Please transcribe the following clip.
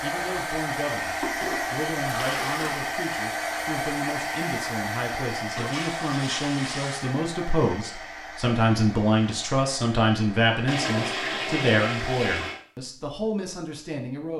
even those born governors, withering right honorable creatures who have been the most imbecile in high places, have uniformly shown themselves the most opposed, sometimes in blind distrust, sometimes in vapid insolence, to their employer. The whole misunderstanding arose